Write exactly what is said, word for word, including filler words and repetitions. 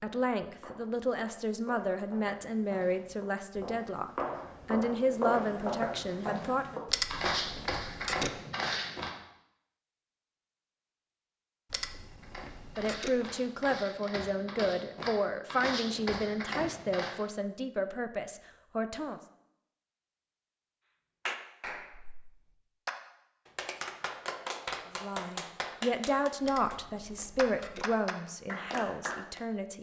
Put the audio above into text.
At length the little Esther's mother had met and married Sir Leicester Dedlock, and in his love and protection had brought her but it proved too clever for his own good, for, finding she had been enticed there for some deeper purpose, Hortense lie. Yet doubt not that his spirit groans in hell's eternity.